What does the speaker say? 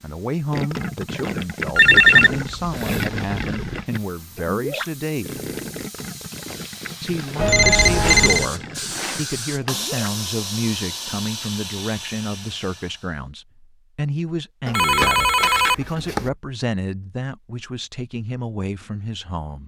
On the way home, the children felt that something solemn had happened and were very sedate. As he locked the stable door, he could hear the sounds of music coming from the direction of the circus grounds, and he was angry at it because it represented that which was taking him away from his home.